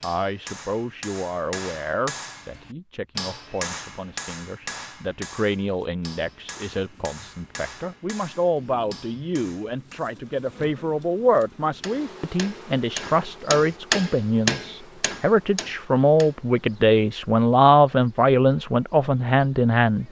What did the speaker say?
"I suppose you are aware," said he, checking off points upon his fingers, "that the cranial index is a constant factor. We must all bow to you and try to get a favorable word, must we? Pity and distrust are its companions. Heritage from old wicked days, when love and violence went often hand in hand.